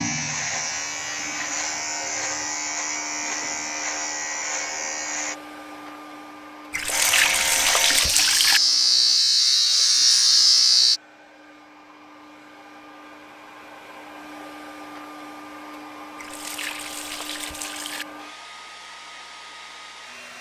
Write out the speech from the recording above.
(no speech)